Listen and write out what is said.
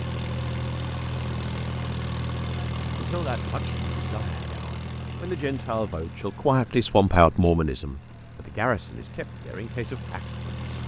Until that much desired hour, when the Gentile vote shall quietly swamp out Mormonism, but the garrison is kept there in case of accidents.